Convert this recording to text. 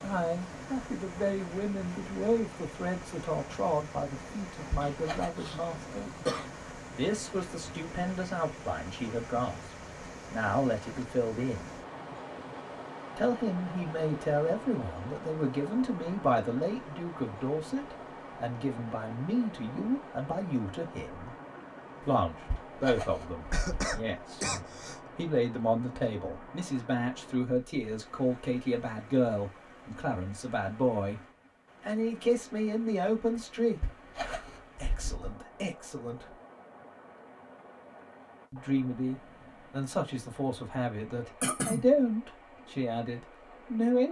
Aye, happy the very women that wove the threads that are trod by the feet of my beloved master. This was the stupendous outline she had grasped. Now let it be filled in. Tell him he may tell everyone that they were given to me by the late Duke of Dorset, and given by me to you, and by you to him. Blanche, both of them. Yes. He laid them on the table. Mrs. Batch, through her tears, called Katie a bad girl, and Clarence a bad boy. And he kissed me in the open street. Excellent, excellent. Dreamily, and such is the force of habit that I don't, she added, know